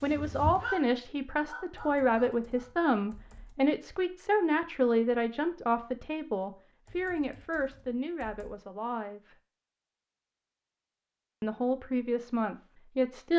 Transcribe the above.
When it was all finished, he pressed the toy rabbit with his thumb, and it squeaked so naturally that I jumped off the table, fearing at first the new rabbit was alive. In the whole previous month, yet still